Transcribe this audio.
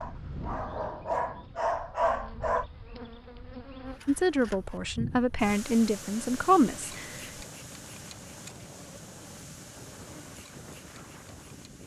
Considerable portion of apparent indifference and calmness.